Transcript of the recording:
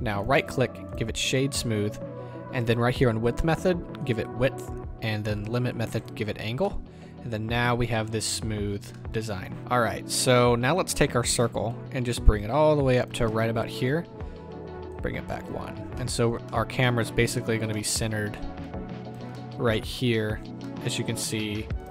Now right click, give it shade smooth, and then right here on width method, give it width, and then limit method, give it angle. And then now we have this smooth design. All right, so now let's take our circle and just bring it all the way up to right about here. Bring it back 1. And so our camera is basically going to be centered right here. As you can see,